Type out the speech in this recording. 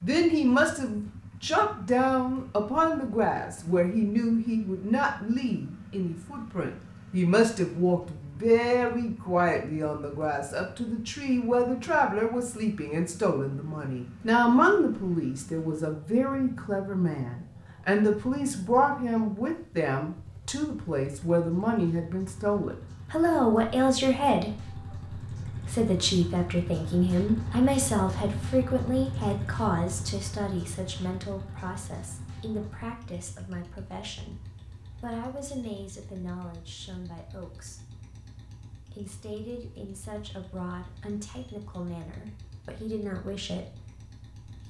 Then he must have jumped down upon the grass where he knew he would not leave any footprint. He must have walked very quietly on the grass up to the tree where the traveler was sleeping and stolen the money. Now among the police there was a very clever man, and the police brought him with them to the place where the money had been stolen. "Hello, what ails your head?" said the chief after thanking him. I myself had frequently had cause to study such mental process in the practice of my profession, but I was amazed at the knowledge shown by Oakes, and stated in such a broad, untechnical manner, but he did not wish it.